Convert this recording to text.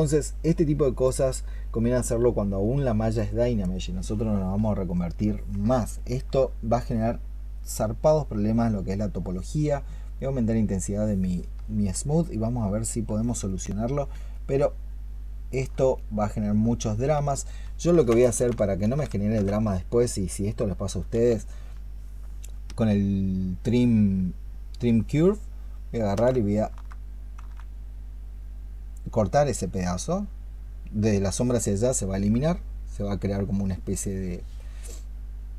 Entonces, este tipo de cosas conviene hacerlo cuando aún la malla es Dynamesh y nosotros nos vamos a reconvertir más. Esto va a generar zarpados problemas en lo que es la topología. Voy a aumentar la intensidad de mi smooth y vamos a ver si podemos solucionarlo, pero esto va a generar muchos dramas. Yo lo que voy a hacer para que no me genere el drama después, y si esto les pasa a ustedes, con el trim curve voy a agarrar y voy a cortar ese pedazo. Desde la sombra hacia allá se va a eliminar, se va a crear como una especie